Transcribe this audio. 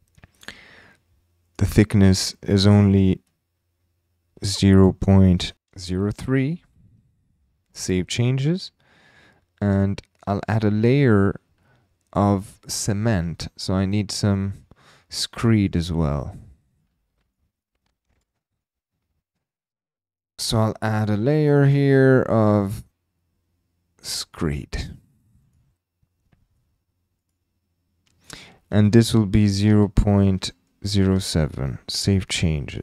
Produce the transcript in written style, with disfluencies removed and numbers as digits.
The thickness is only 0.03. Save changes, and I'll add a layer of cement, so I need some screed as well. So I'll add a layer here of screed, and this will be 0.07. Save changes.